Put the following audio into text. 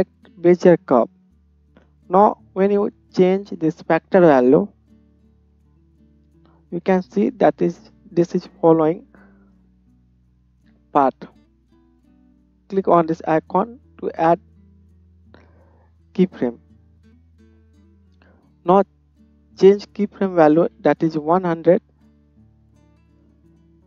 Bezier curve. Now when you change this factor value, you can see that this is following path. Click on this icon to add keyframe. Now change keyframe value, that is 100,